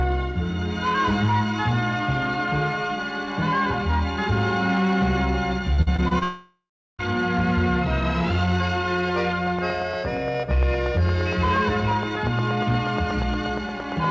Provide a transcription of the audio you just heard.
(no speech)